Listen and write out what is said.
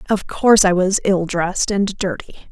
Of course I was ill-dressed and dirty.